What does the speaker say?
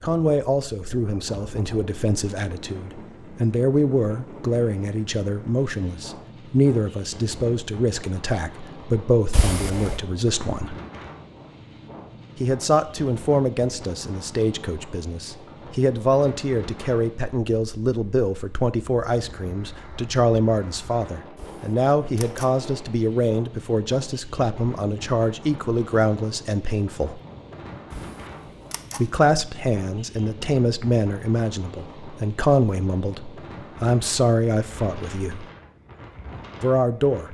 Conway also threw himself into a defensive attitude, and there we were, glaring at each other, motionless, neither of us disposed to risk an attack, but both on the alert to resist one. He had sought to inform against us in the stagecoach business. He had volunteered to carry Pettingill's little bill for 24 ice creams to Charlie Martin's father, and now he had caused us to be arraigned before Justice Clapham on a charge equally groundless and painful. We clasped hands in the tamest manner imaginable, and Conway mumbled, "I'm sorry I fought with you." For our door,